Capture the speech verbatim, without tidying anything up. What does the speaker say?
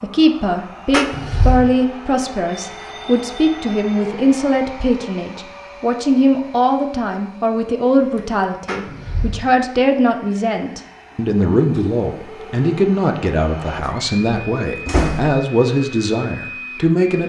The keeper, big, burly, prosperous, would speak to him with insolent patronage, watching him all the time, or with the old brutality, which Herd dared not resent. In the room below, and he could not get out of the house in that way, as was his desire, to make an